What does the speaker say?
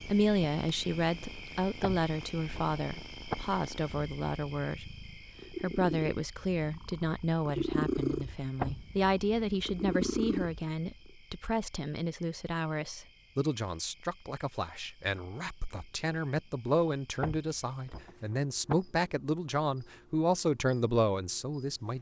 Amelia, as she read out the letter to her father, paused over the latter word. Her brother, it was clear, did not know what had happened in the family. The idea that he should never see her again depressed him in his lucid hours. Little John struck like a flash, and rap, the tanner met the blow and turned it aside, and then smote back at Little John, who also turned the blow, and so this might